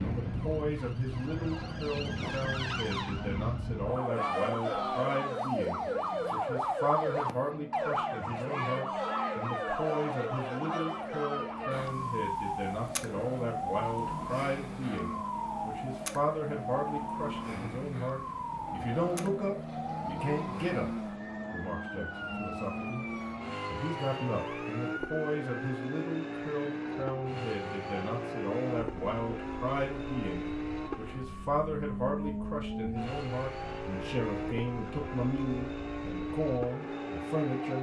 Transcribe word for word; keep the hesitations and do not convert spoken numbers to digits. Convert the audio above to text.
the poise of his little curled brown head did not sit all that wild pride being, which his father had hardly crushed in his own heart, and the poise of his little curled brown head did there not sit all that wild pride being, which his father had hardly crushed in his own heart. If you don't look up, you can't get up, remarks Jackson philosophically. But he's gotten up, and the poise of his little curled brown head did there not sit all that wild pride being, which his father had hardly crushed in his own heart. And the sheriff came and took my mule, and the corn, and the furniture,